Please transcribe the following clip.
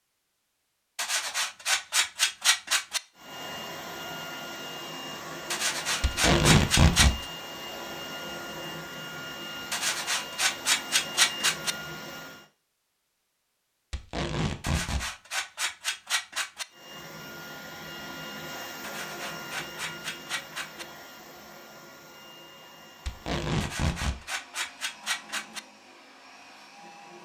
(no speech)